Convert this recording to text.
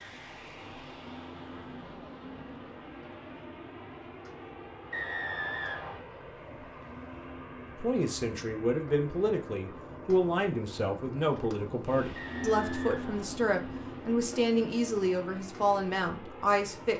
20th century would have been politically, who aligned himself with no political party. Left foot from the stirrup and was standing easily over his fallen mount, eyes fixed